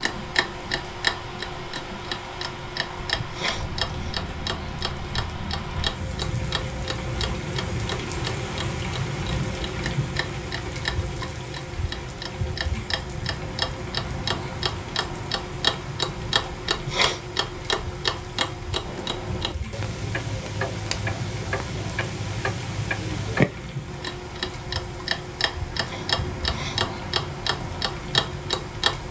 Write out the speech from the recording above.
(no speech)